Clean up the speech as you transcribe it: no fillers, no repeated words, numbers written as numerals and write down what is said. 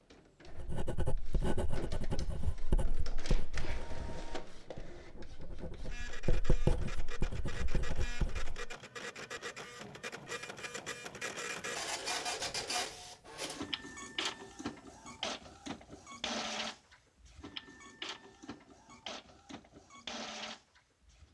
(no speech)